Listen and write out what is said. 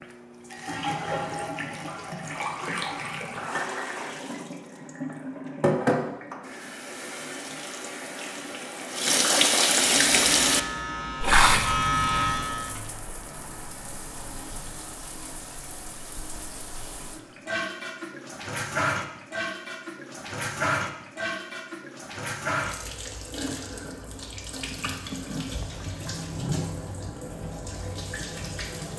(no speech)